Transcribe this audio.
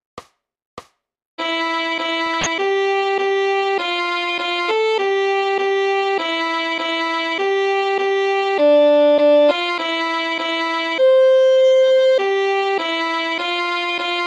(no speech)